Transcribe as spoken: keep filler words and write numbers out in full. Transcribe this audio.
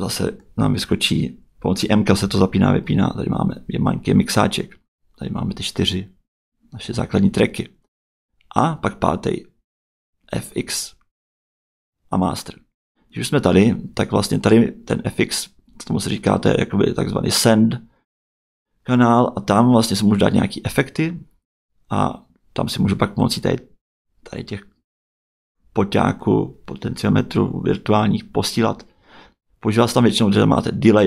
zase nám vyskočí, pomocí M K se to zapíná, vypíná, tady máme je manký mixáček, tady máme ty čtyři naše základní tracky. A pak pátý F X a master. Když už jsme tady, tak vlastně tady ten F X, tomu se říká, to je jakoby takzvaný send kanál a tam vlastně si můžu dát nějaký efekty a tam si můžu pak pomocí tady, tady těch poťáků, potenciometrů virtuálních posílat. Používá se tam většinou, že máte delay